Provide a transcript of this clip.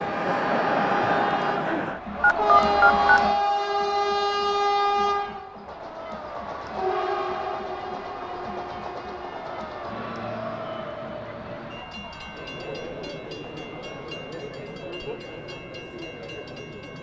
(no speech)